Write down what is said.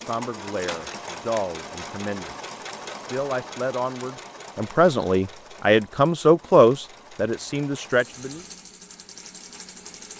somber glare, dull and tremendous. Still I fled onward, and presently I had come so close that it seemed to stretch beneath.